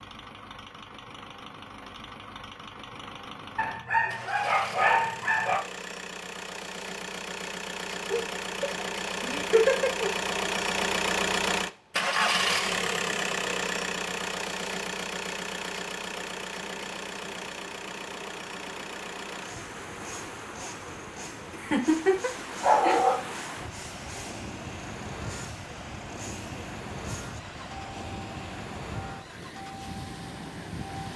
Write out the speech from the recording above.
(no speech)